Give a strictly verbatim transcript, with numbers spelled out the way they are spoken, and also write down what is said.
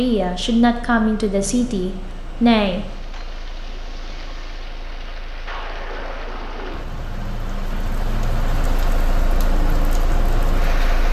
should not come into the city, nay,